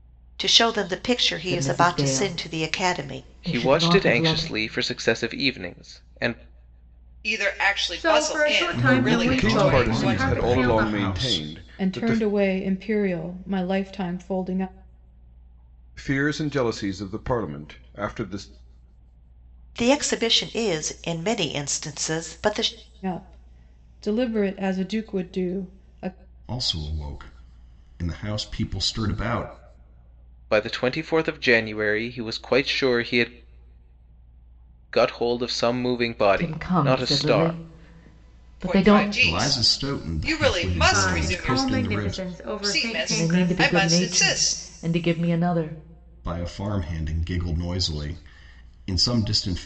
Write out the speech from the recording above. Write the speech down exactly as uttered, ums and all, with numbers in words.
to show them the picture he is about to send to the Academy. He watched it anxiously for successive evenings, and either actually so bustled for a short in time, or really the King's partisans had all along maintained and turned away Imperial, my lifetime folding up. Fears and jealousies of the Parliament after this. The exhibition is, in many instances, but the up. Deliberate as a duke would do. A also awoke. In the house people stirred about. By the twenty-fourth of January he was quite sure he had got hold of some moving body, come, not a star. Lily. But they don't. Eliza Stoughton. You really must resume your magnificence over See, miss, they need to be I good natured insist. And to give me another. By a farmhand and giggled noisily. In some distant